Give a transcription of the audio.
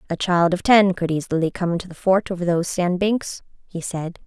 "A child of 10 could easily come into the fort over those sandbanks," he said.